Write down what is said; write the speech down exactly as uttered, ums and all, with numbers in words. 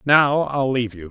Now I'll leave you.